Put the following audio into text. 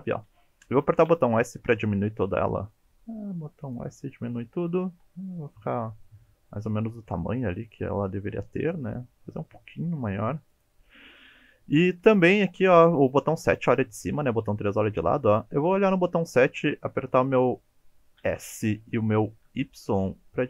Aqui, ó. Eu vou apertar o botão S para diminuir toda ela. Botão S diminui tudo. Vou ficar mais ou menos do tamanho ali que ela deveria ter, né? Fazer um pouquinho maior. E também aqui, ó, o botão 7 olha de cima, né? O botão 3 olha de lado, ó. Eu vou olhar no botão 7, apertar o meu S e o meu Y para